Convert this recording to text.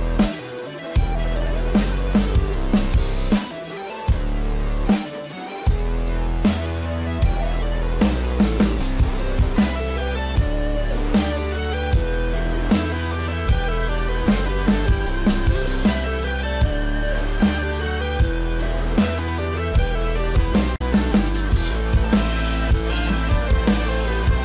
(no speech)